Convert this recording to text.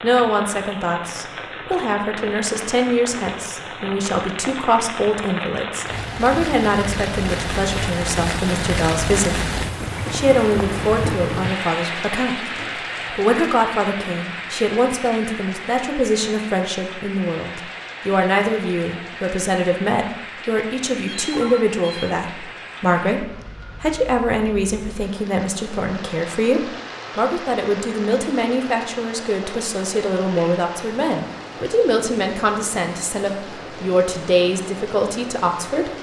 No one second thoughts. We'll have her to nurse us 10 years hence, and we shall be 2 cross old invalids. Margaret had not expected much pleasure to herself from Mr. Darrell's visit. She had only looked forward to it on her father's account. But when her godfather came, she at once fell into the most natural position of friendship in the world. You are neither of you Representative Met. You are each of you too individual for that. Margaret, had you ever any reason for thinking that Mr. Thornton cared for you? Margaret thought it would do the Milton manufacturers good to associate a little more with Oxford men. Would you Milton men condescend to send up your today's difficulty to Oxford?